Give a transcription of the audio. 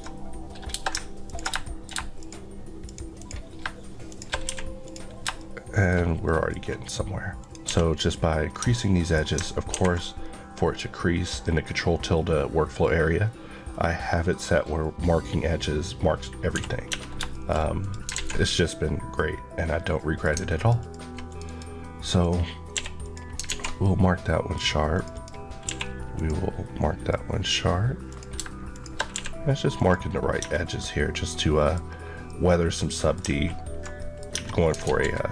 And we're already getting somewhere. So just by creasing these edges, of course, for it to crease in the Control Tilde workflow area, I have it set where marking edges marks everything. It's just been great and I don't regret it at all. So we'll mark that one sharp. We will mark that one sharp. It's just marking the right edges here just to weather some sub D, going for a